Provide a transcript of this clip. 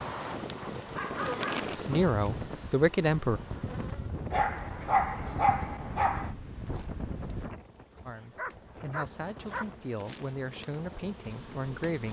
nero the wicked emperor arms and how sad children feel when they are shown a painting or engraving